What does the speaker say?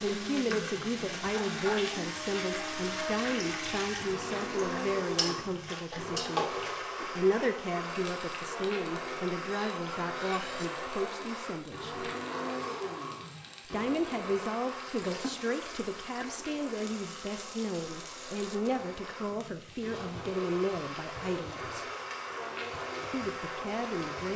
In a few minutes, a group of idle boys had assembled, and Diamond found himself in a very uncomfortable position. Another cab drew up at the stand, and the driver got off and approached the assemblage. Diamond had resolved to go straight to the cab stand where he was best known, and never to crawl for fear of getting annoyed by idlers. With the cab in the